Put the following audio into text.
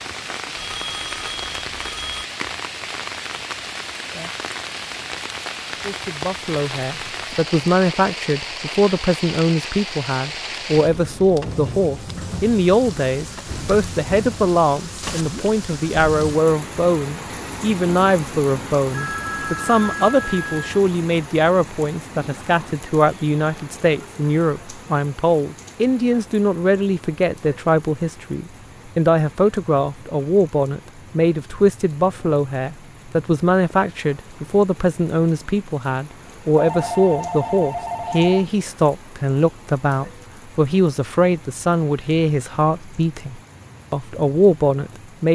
Salted buffalo hair that was manufactured before the present owner's people had or ever saw the horse. In the old days, both the head of the lance and the point of the arrow were of bone, even knives were of bone, but some other people surely made the arrow points that are scattered throughout the United States and Europe, I am told. Indians do not readily forget their tribal history, and I have photographed a war bonnet made of twisted buffalo hair that was manufactured before the present owner's people had or ever saw the horse. Here he stopped and looked about, for he was afraid the sun would hear his heart beating. A war bonnet